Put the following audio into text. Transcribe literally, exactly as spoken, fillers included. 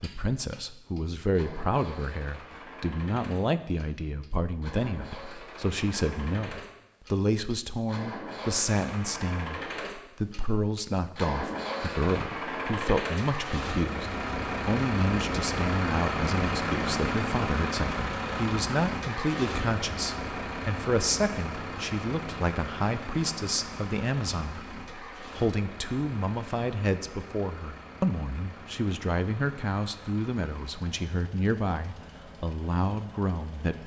The princess, who was very proud of her hair, did not like the idea of parting with any of it, so she said no. The lace was torn, the satin stained, the pearls knocked off. The girl, who felt much confused, only managed to stammer out as an excuse that her father had sent her. He was not completely conscious, and for a second she looked like a high priestess of the Amazon, holding two mummified heads before her. One morning she was driving her cows through the meadows when she heard nearby a loud groan that